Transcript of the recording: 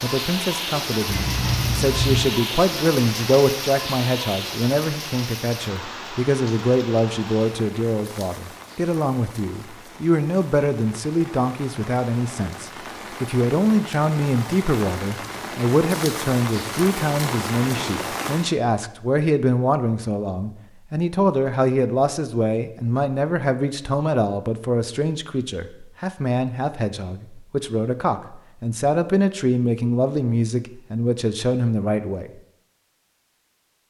But the princess comforted him, and said she should be quite willing to go with Jack my Hedgehog whenever he came to fetch her, because of the great love she bore to her dear old father. Get along with you. You are no better than silly donkeys without any sense. If you had only drowned me in deeper water, I would have returned with 3 times as many sheep. Then she asked where he had been wandering so long, and he told her how he had lost his way and might never have reached home at all but for a strange creature, half man, half hedgehog, which rode a cock, and sat up in a tree making lovely music, and which had shown him the right way.